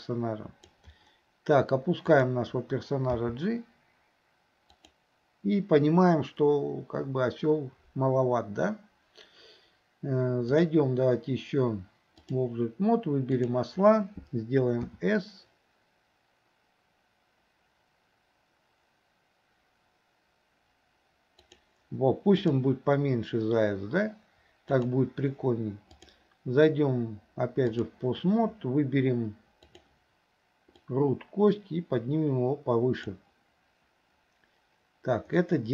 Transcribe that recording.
персонажем. Так, опускаем нашего персонажа G. И понимаем, что как бы осел маловат, да? Зайдем, давайте еще в Object Mode, выберем осла, сделаем S. Вот, пусть он будет поменьше заяц, да? Так будет прикольней. Зайдем опять же в Pose Mode, выберем root кость и поднимем его повыше. Так, это